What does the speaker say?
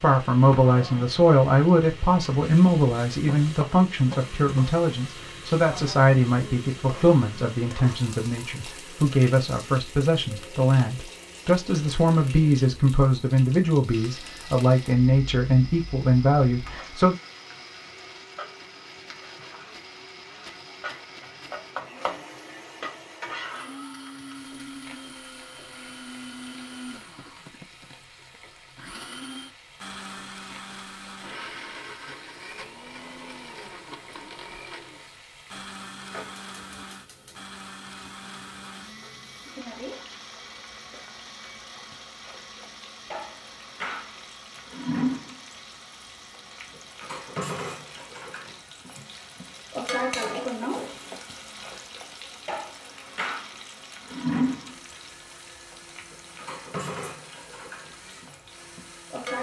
Far from mobilizing the soil, I would, if possible, immobilize even the functions of pure intelligence, so that society might be the fulfillment of the intentions of nature, who gave us our first possession, the land. Just as the swarm of bees is composed of individual bees, alike in nature and equal in value, so